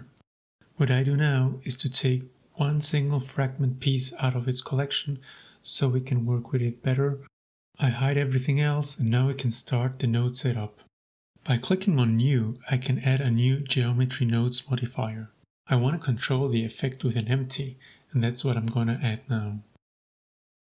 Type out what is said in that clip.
What I do now is to take one single fragment piece out of its collection so we can work with it better. I hide everything else and now we can start the node setup. By clicking on New, I can add a new Geometry Nodes modifier. I want to control the effect with an empty, and that's what I'm going to add now.